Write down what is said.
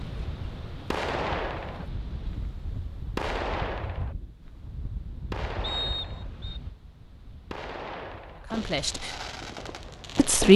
Accomplished.